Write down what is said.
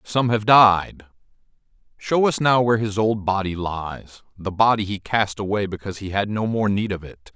Some have died. Show us now where his old body lies, the body he cast away because he had no more need of it.